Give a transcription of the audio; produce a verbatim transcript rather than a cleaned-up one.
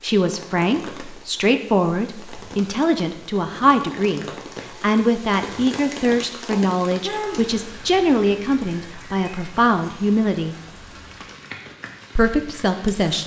She was frank, straightforward, intelligent to a high degree, and with that eager thirst for knowledge which is generally accompanied by a profound humility. Perfect self-possession